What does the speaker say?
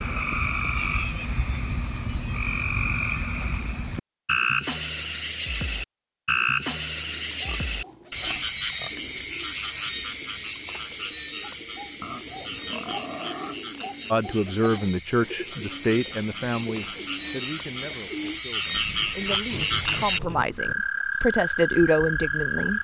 Odd to observe in the church, the state, and the family that we can never fulfill them. In the least compromising, protested Udo indignantly.